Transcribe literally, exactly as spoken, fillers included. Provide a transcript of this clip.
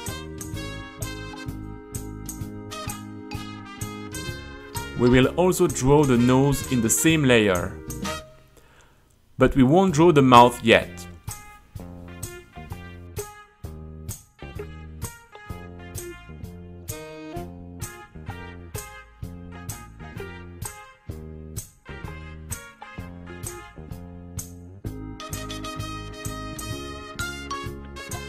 We will also draw the nose in the same layer, but we won't draw the mouth yet.